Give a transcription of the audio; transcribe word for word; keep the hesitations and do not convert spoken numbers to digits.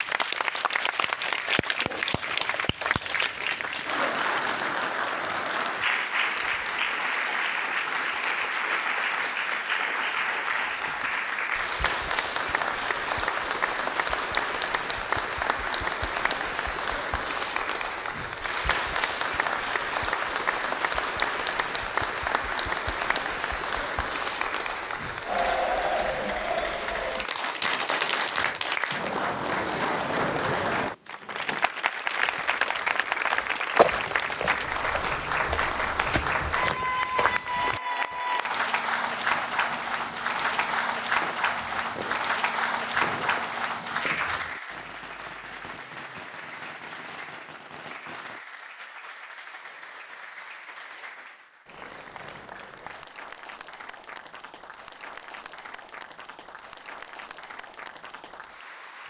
(no speech)